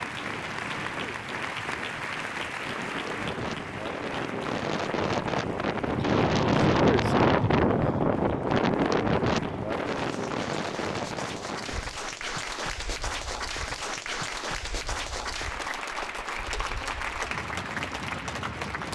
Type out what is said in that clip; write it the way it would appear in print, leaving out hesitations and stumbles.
(no speech)